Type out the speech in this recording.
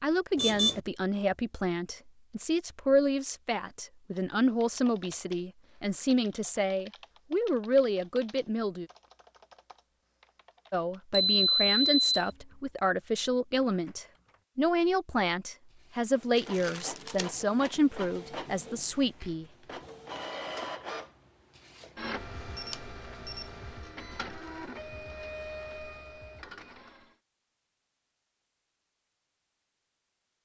I look again at the unhappy plant, and see its poor leaves fat with an unwholesome obesity, and seeming to say, "We were really a good bit mildewed by being crammed and stuffed with artificial aliment." No annual plant has of late years been so much improved as the sweet pea.